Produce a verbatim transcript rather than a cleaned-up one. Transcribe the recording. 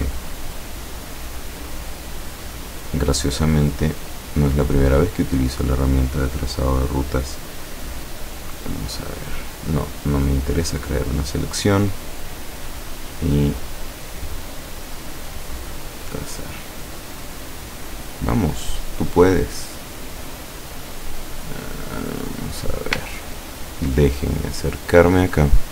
Graciosamente no es la primera vez que utilizo la herramienta de trazado de rutas. Vamos a ver, no, no me interesa crear una selección y trazar. Vamos, tú puedes. Vamos a ver, déjenme acercarme acá.